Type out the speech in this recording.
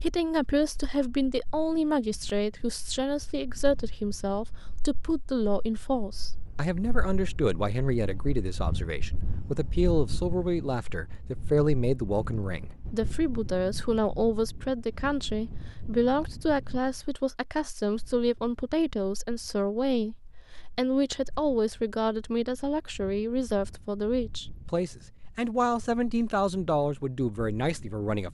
Hiting appears to have been the only magistrate who strenuously exerted himself to put the law in force. I have never understood why Henriette agreed to this observation, with a peal of silvery laughter that fairly made the welkin ring. The freebooters who now overspread the country belonged to a class which was accustomed to live on potatoes and sour whey, and which had always regarded meat as a luxury reserved for the rich. Places. And while $17,000 would do very nicely for running a